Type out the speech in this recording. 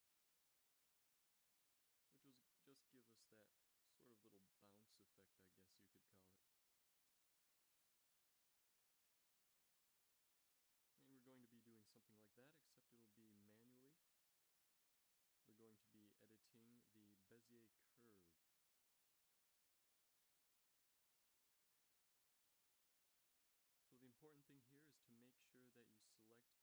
which was just give us that sort of little bounce effect, I guess you could call it. And we're going to be doing something like that, except it'll be manually. We're going to be editing the Bezier curve. So the important thing here is to make sure that you select